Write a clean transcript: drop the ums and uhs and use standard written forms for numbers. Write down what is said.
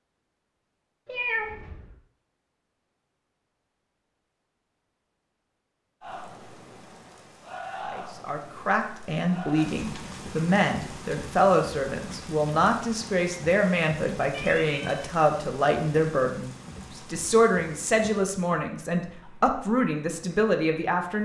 Are cracked and bleeding. The men, their fellow servants, will not disgrace their manhood by carrying a tub to lighten their burden, disordering sedulous mornings, and uprooting the stability of the afternoon.